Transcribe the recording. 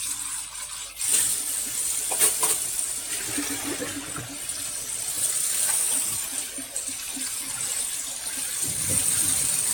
(no speech)